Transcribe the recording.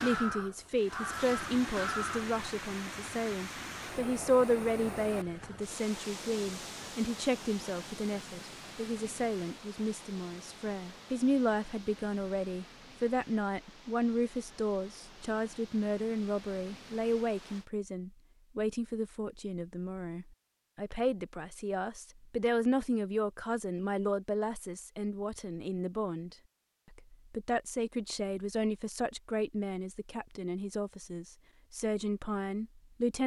Leaping to his feet, his first impulse was to rush upon his assailant, but he saw the ready bayonet of the sentry gleam, and he checked himself with an effort, for his assailant was Mr. Maurice Frere. His new life had begun already, for that night one Rufus Dawes, charged with murder and robbery, lay awake in prison, waiting for the fortune of the morrow. "I paid the price," he asked, "but there was nothing of your cousin, my Lord Bellasis and Wotton, in the bond." But that sacred shade was only for such great men as the captain and his officers, Surgeon Pine, Lieut.